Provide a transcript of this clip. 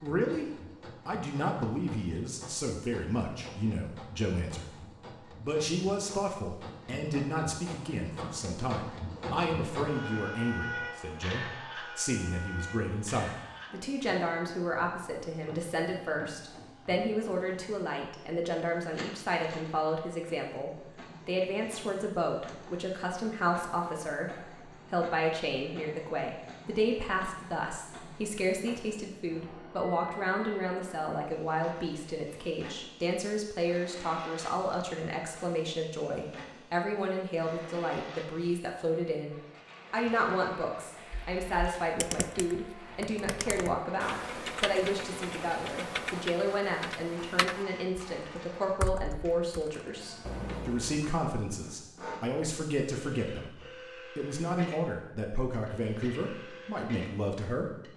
Really? I do not believe he is so very much, you know, Joe answered. But she was thoughtful and did not speak again for some time. I am afraid you are angry, said Joe, seeing that he was grave and silent. The two gendarmes who were opposite to him descended first. Then he was ordered to alight, and the gendarmes on each side of him followed his example. They advanced towards a boat, which a custom house officer held by a chain near the quay. The day passed thus. He scarcely tasted food, but walked round and round the cell like a wild beast in its cage. Dancers, players, talkers all uttered an exclamation of joy. Everyone inhaled with delight the breeze that floated in. I do not want books. I am satisfied with my food, and do not care to walk about. But I wish to see the governor. The jailer went out and returned in an instant with a corporal and 4 soldiers. To receive confidences, I always forget to forget them. It was not in order that Pocock Vancouver might make love to her.